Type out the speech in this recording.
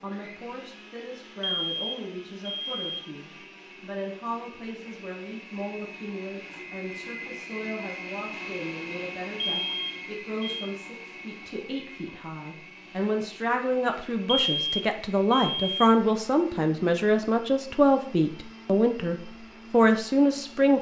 On the coarse, thinnest ground it only reaches a foot or two, but in hollow places where leaf mold accumulates and surface soil has washed in and made a better depth, it grows from 6 feet to 8 feet high. And when straggling up through bushes to get to the light, a frond will sometimes measure as much as 12 feet in the winter, for as soon as spring